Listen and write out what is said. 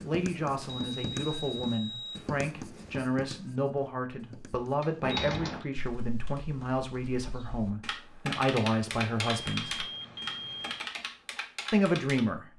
Lady Jocelyn is a beautiful woman, frank, generous, noble-hearted, beloved by every creature within 20 miles radius of her home, and idolized by her husband. Something of a dreamer,